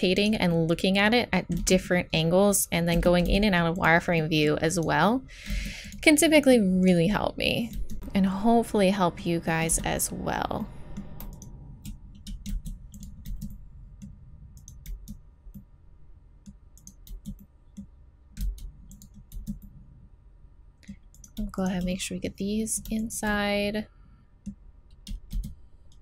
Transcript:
rotating and looking at it at different angles and then going in and out of wireframe view as well can typically really help me and hopefully help you guys as well. I'll go ahead and make sure we get these inside.